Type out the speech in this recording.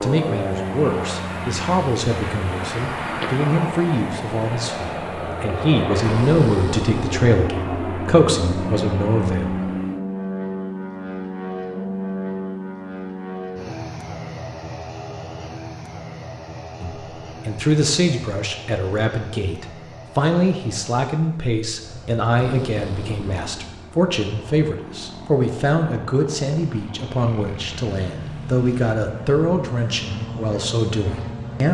To make matters worse, his hobbles had become loosened, giving him free use of all his feet, and he was in no mood to take the trail again. Coaxing was of no avail. And through the sagebrush at a rapid gait. Finally, he slackened pace, and I again became master. Fortune favored us, for we found a good sandy beach upon which to land, though we got a thorough drenching while so doing.